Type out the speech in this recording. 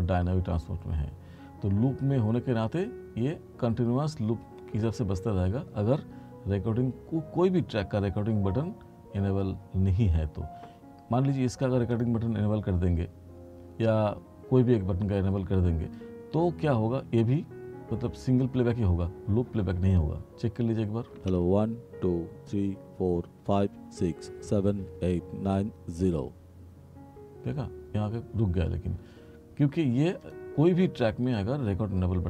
Dynamic transport में है, तो लूप में होने के नाते ये कंटिन्यूअस लूप की हिसाब से बजता रहेगा अगर रिकॉर्डिंग को कोई भी ट्रैक का रिकॉर्डिंग बटन इनेबल नहीं है। तो मान लीजिए इसका अगर रिकॉर्डिंग बटन इनेबल कर देंगे या कोई भी एक बटन का इनेबल कर देंगे तो क्या होगा, ये भी मतलब सिंगल प्लेबैक ही होगा, लूप प्लेबैक नहीं होगा। चेक कर लीजिए एक बार। हेलो 1 2 3 4 5 6 7 8 9 0 देखा, यहाँ के रुक गया, लेकिन क्योंकि ये कोई भी ट्रैक में अगर रिकॉर्ड इनेबल